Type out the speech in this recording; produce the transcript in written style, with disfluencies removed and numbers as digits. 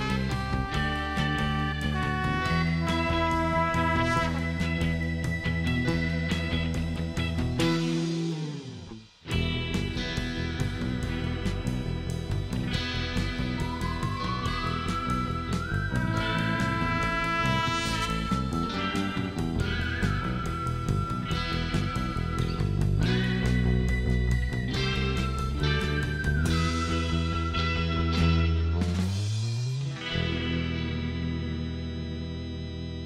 (no speech)